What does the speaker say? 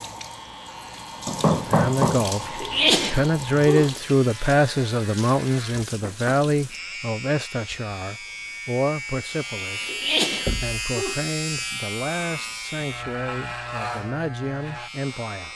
and the Gulf penetrated through the passes of the mountains into the valley of Estachar, or Persepolis, and profaned the last sanctuary of the Magian Empire.